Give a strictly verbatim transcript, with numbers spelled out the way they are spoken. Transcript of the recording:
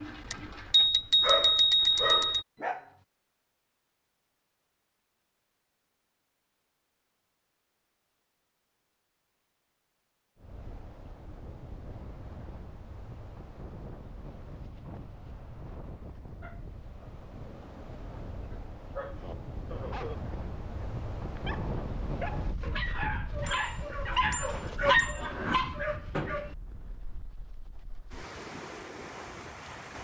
(no speech)